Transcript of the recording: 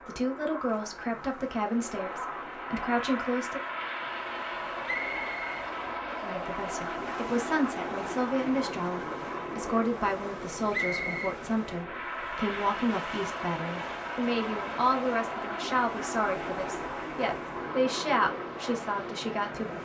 The two little girls crept up the cabin stairs, and crouching close to the vessel. It was sunset when Sylvia and Estralla, escorted by one of the soldiers from Fort Sumter, came walking up East Battery. "Maybe when all the rest of them shall be sorry for this. Yes, they shall," she sobbed as she got through the